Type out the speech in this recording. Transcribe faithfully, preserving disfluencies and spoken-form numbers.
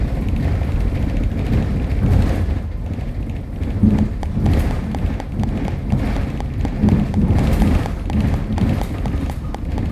(no speech)